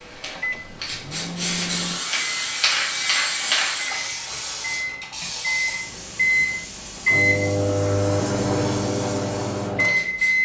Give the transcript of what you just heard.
(no speech)